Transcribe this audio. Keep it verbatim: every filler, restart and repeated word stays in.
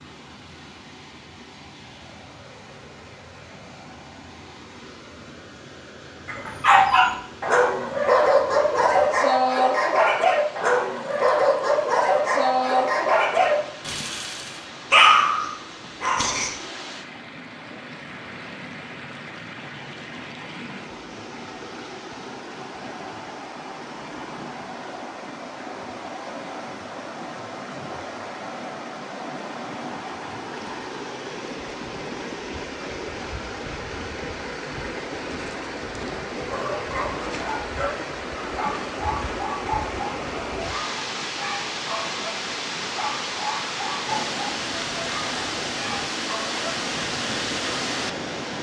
(no speech)